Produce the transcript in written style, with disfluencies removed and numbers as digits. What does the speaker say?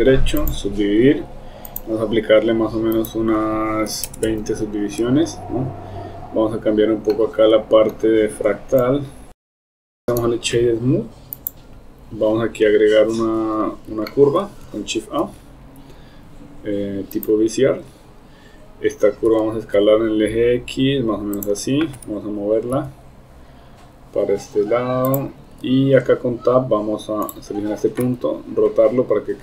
derecho, subdividir. Vamos a aplicarle más o menos unas 20 subdivisiones, ¿no? Vamos a cambiar un poco acá la parte de fractal. Vamos al Shade Smooth. Vamos aquí a agregar una curva con Shift A, tipo VCR. Esta curva vamos a escalar en el eje X, más o menos así. Vamos a moverla para este lado. Y acá con Tab vamos a seleccionar este punto, rotarlo para que